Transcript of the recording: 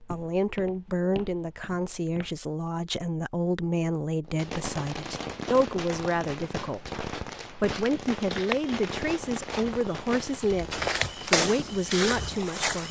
A lantern burned in the concierge's lodge and the old man lay dead beside it. Doga was rather difficult, but when he had laid the traces over the horse's neck, the weight was not too much for him.